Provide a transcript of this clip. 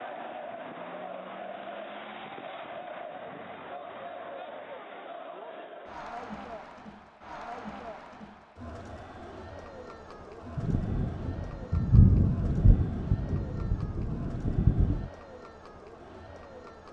(no speech)